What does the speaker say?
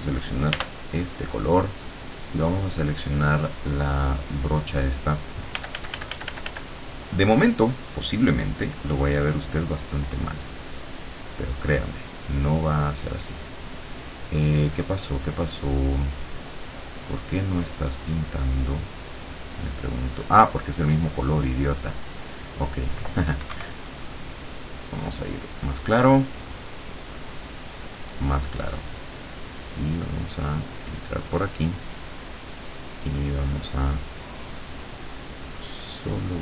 Seleccionar este color y vamos a seleccionar la brocha esta. De momento, posiblemente, lo vaya a ver usted bastante mal, pero créanme, no va a ser así. ¿Qué pasó? ¿Qué pasó? ¿Por qué no estás pintando? Me pregunto. Ah, porque es el mismo color, idiota. Ok. Vamos a ir más claro. Más claro. Y vamos a entrar por aquí. Y vamos a solo